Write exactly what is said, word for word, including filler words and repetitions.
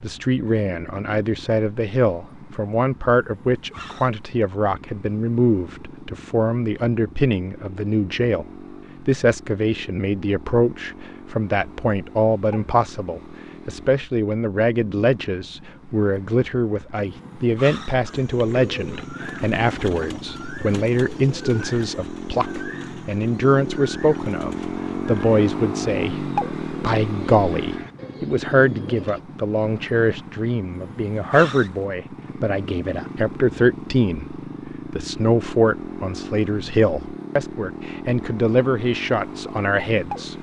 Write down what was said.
The street ran on either side of the hill, from one part of which a quantity of rock had been removed to form the underpinning of the new jail. This excavation made the approach from that point all but impossible, especially when the ragged ledges were aglitter with ice. The event passed into a legend, and afterwards, when later instances of pluck and endurance were spoken of, the boys would say, "By golly, it was hard to give up the long-cherished dream of being a Harvard boy, but I gave it up." Chapter thirteen. The Snow Fort on Slater's Hill. Breastwork and could deliver his shots on our heads.